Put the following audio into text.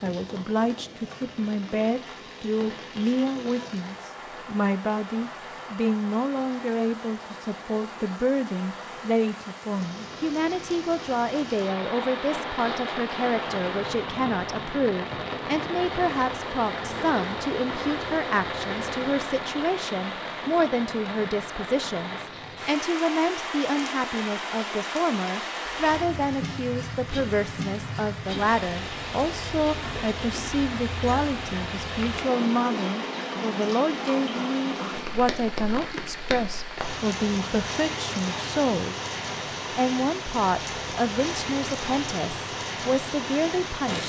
I was obliged to keep my bed through mere weakness, my body being no longer able to support the burden laid upon it. Humanity will draw a veil over this part of her character which it cannot approve, and may perhaps prompt some to impute her actions to her situation more than to her dispositions, and to lament the unhappiness of the former rather than accuse the perverseness of the latter. Also, I perceive the quality of a spiritual mother, for the Lord gave me what I cannot express for the perfection of soul. And one thought of Vintner's apprentice was severely punished